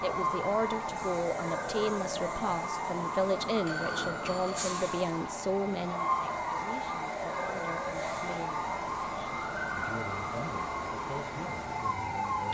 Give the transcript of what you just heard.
It was the order to go and obtain this repast from the village inn which had drawn from Bibiaine so many exclamations of wonder and dismay.